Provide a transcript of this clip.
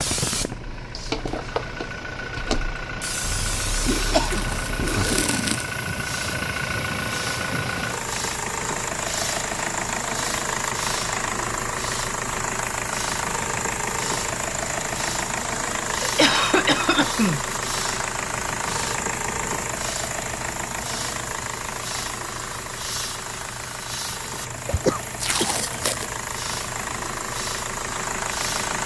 (no speech)